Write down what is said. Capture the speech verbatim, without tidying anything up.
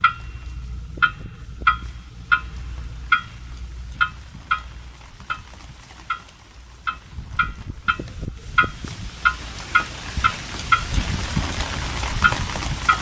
(no speech)